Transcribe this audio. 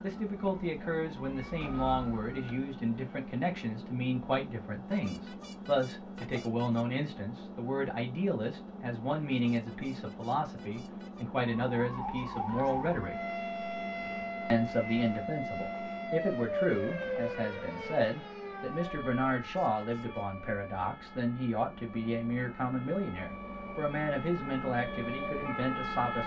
This difficulty occurs when the same long word is used in different connections to mean quite different things. Thus, to take a well-known instance, the word idealist has one meaning as a piece of philosophy and quite another as a piece of moral rhetoric. Sense of the indefensible. If it were true, as has been said, that Mr. Bernard Shaw lived upon paradox, then he ought to be a mere common millionaire, for a man of his mental activity could invent a sophist